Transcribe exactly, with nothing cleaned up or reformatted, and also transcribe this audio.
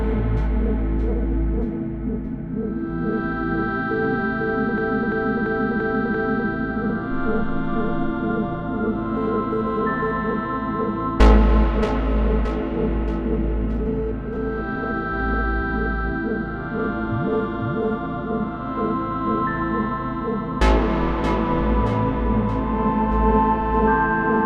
(no speech)